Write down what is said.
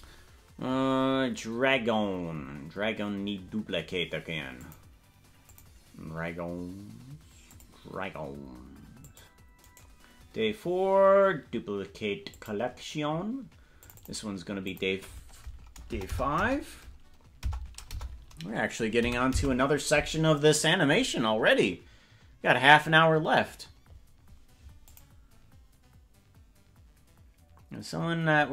Dragon. Dragon need duplicate again. Dragons. Day 4, duplicate collection. This one's gonna be day 5. We're actually getting on to another section of this animation already. Got half an hour left. And someone that